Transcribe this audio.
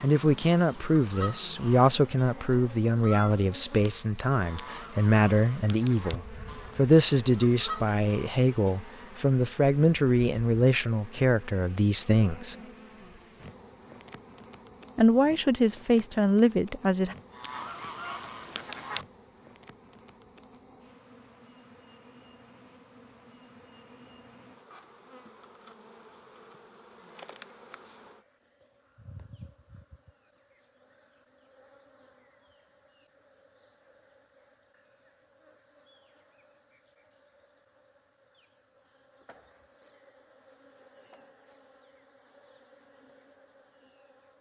And if we cannot prove this, we also cannot prove the unreality of space and time, and matter and evil. For this is deduced by Hegel from the fragmentary and relational character of these things. And why should his face turn livid as it